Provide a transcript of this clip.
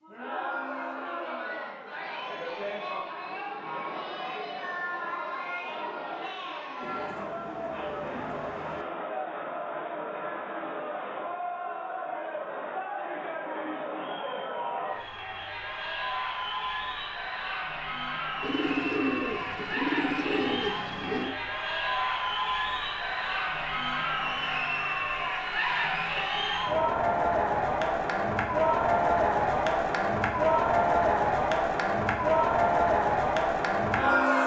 (no speech)